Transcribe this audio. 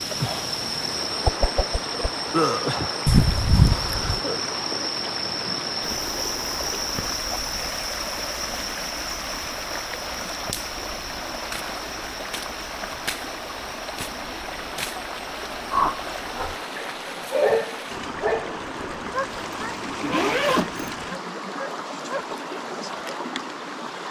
(no speech)